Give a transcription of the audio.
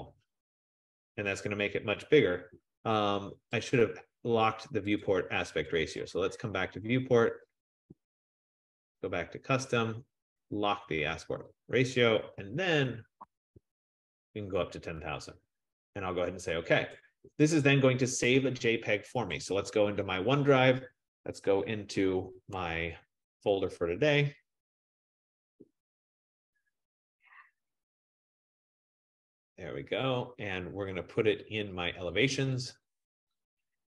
and that's going to make it much bigger. I should have locked the viewport aspect ratio. So let's come back to viewport, go back to custom, lock the aspect ratio, and then we can go up to 10,000. And I'll go ahead and say, okay, this is then going to save a JPEG for me. So let's go into my OneDrive. Let's go into my folder for today. There we go. And we're going to put it in my elevations.